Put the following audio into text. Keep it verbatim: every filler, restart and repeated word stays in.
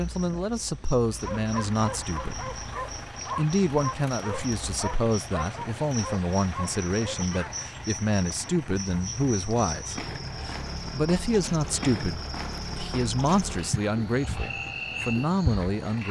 Gentlemen, let us suppose that man is not stupid. Indeed, one cannot refuse to suppose that, if only from the one consideration that if man is stupid, then who is wise? But if he is not stupid, he is monstrously ungrateful, phenomenally ungrateful.